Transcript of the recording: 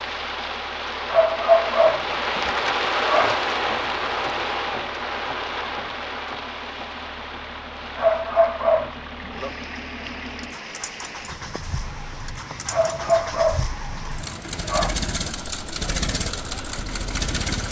(no speech)